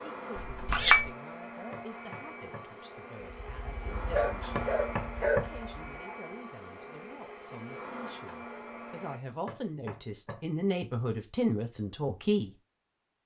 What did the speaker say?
Oh, interesting, Ivor. Is the habit which the bird has in pleasantries occasionally going down to the rocks on the seashore, as I have often noticed in the neighbourhood of Teignmouth and Torquay.